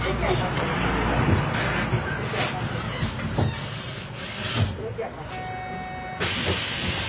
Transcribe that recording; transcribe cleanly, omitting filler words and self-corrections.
(no speech)